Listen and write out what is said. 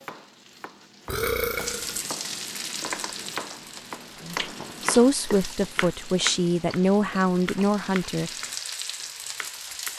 So swift of foot was she that no hound nor hunter